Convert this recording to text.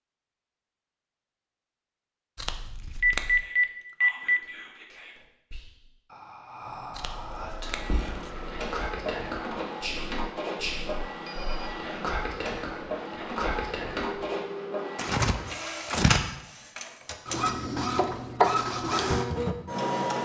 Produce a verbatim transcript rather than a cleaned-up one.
(no speech)